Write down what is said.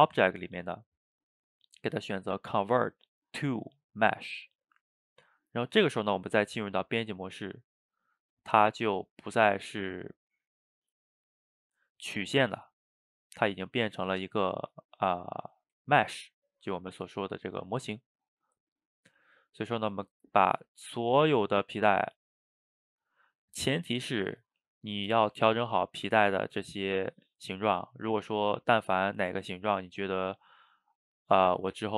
object 里面呢，给它选择 Convert to Mesh。然后这个时候呢，我们再进入到编辑模式，它就不再是曲线了，它已经变成了一个Mesh， 就我们所说的这个模型。所以说呢，我们把所有的皮带，前提是你要调整好皮带的这些形状。如果说但凡哪个形状你觉得我之后